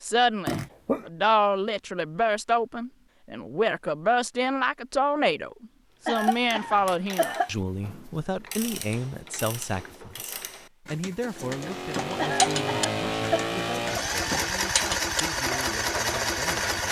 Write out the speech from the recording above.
Suddenly, the door literally burst open, and Whitaker burst in like a tornado. Some men followed him, usually without any aim at self-sacrifice, and he therefore looked at what was going on.